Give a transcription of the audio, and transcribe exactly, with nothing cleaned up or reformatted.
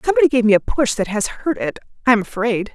Somebody gave me a push that has hurt it, I'm afraid.